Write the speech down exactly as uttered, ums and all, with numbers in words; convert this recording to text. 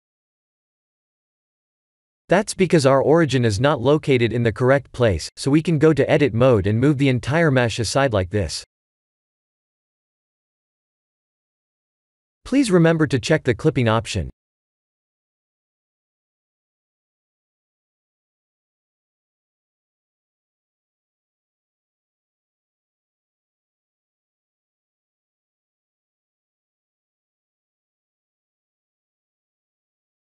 That's because our origin is not located in the correct place, so we can go to edit mode and move the entire mesh aside like this. Please remember to check the clipping option.